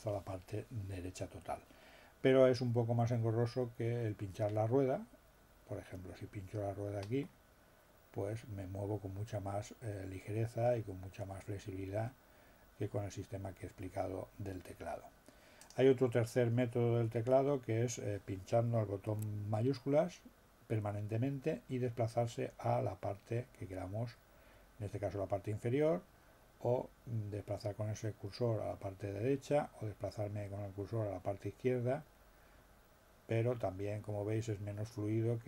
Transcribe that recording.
a la parte derecha total. Pero es un poco más engorroso que el pinchar la rueda. Por ejemplo, si pincho la rueda aquí, pues me muevo con mucha más ligereza y con mucha más flexibilidad que con el sistema que he explicado del teclado. Hay otro tercer método del teclado que es pinchando al botón mayúsculas permanentemente y desplazarse a la parte que queramos, en este caso la parte inferior, o desplazar con ese cursor a la parte derecha o desplazarme con el cursor a la parte izquierda, pero también, como veis, es menos fluido